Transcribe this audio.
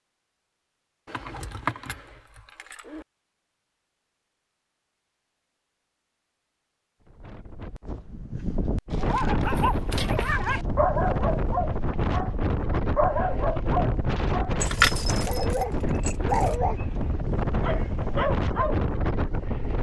(no speech)